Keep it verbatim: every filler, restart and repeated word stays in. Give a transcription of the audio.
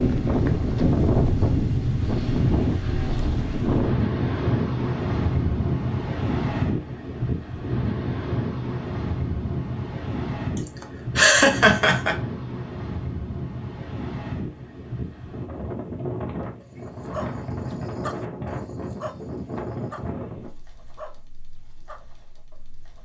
(no speech)